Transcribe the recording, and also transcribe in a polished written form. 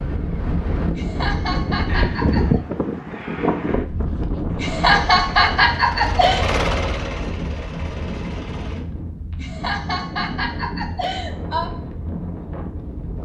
(no speech)